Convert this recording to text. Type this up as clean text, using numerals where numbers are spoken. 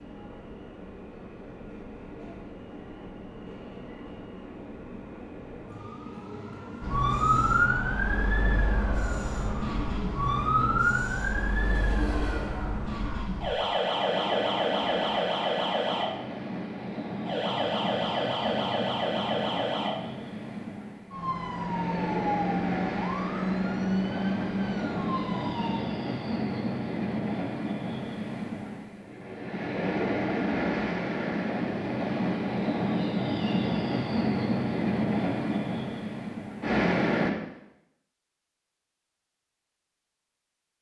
(no speech)